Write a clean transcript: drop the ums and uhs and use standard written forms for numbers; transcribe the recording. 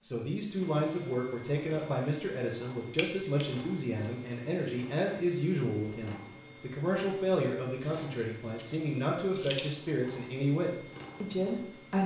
So these two lines of work were taken up by Mr. Edison with just as much enthusiasm and energy as is usual with him, the commercial failure of the concentrating plant seeming not to affect his spirits in any way. Jim,